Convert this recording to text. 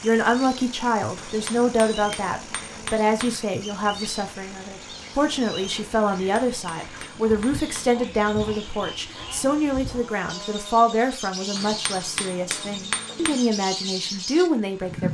You're an unlucky child, there's no doubt about that, but as you say, you'll have the suffering of it. Fortunately, she fell on the other side, where the roof extended down over the porch, so nearly to the ground that a fall therefrom was a much less serious thing. What can any imagination do when they break their